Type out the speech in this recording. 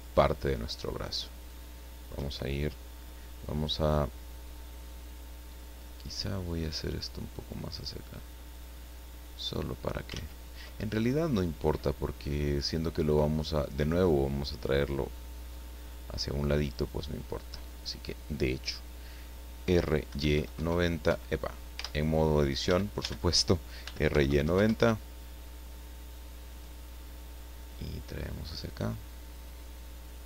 parte de nuestro brazo. Quizá voy a hacer esto un poco más hacia acá, solo para que, en realidad no importa, porque siendo que vamos a traerlo hacia un ladito, pues no importa. Así que de hecho RY90, en modo edición, por supuesto, RY90, y traemos hacia acá.